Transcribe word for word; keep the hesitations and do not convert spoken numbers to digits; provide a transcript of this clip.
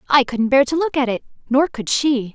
I couldn't bear to look at it, nor could she.